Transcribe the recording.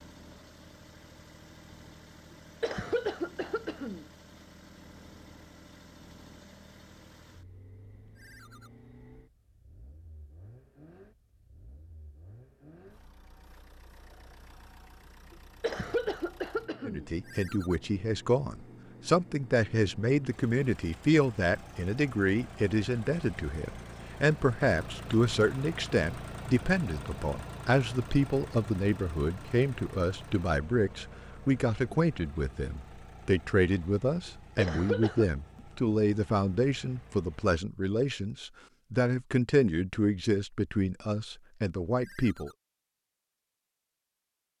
Into which he has gone, something that has made the community feel that, in a degree, it is indebted to him, and perhaps, to a certain extent, dependent upon. As the people of the neighborhood came to us to buy bricks, we got acquainted with them. They traded with us, and we with them, to lay the foundation for the pleasant relations that have continued to exist between us and the white people